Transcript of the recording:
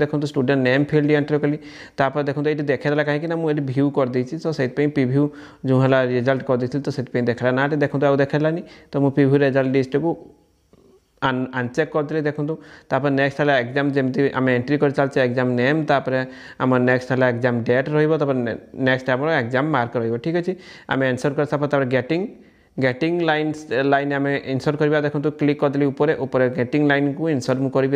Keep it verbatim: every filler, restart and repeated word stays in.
देखो student name field enter कली तापर देखो ये देखेला कहीं मुझे भ्यू कर देती तो से प्रिव्यू जो है रिजल्ट कर देती तो से देखला ना देखो आउ देखेलानी तो मुझे प्रिव्यू रिजल्ट लिस्ट को अनचेक करते देखो तापर नेक्स्ट है एग्जाम जमी आम एंट्री कर चलते एग्जाम नेम तापर आम नेक्स्ट है एग्जाम डेट रही नेक्स्ट आम एग्जाम मार्क रही ठीक अच्छे आम आंसर कर सापर गेटिंग गेटिंग लाइन लाइन आम इनसर्ट करवा देखो क्लिक करदेली ऊपर ऊपर गेटिंग लाइन को इनसर्ट मुझे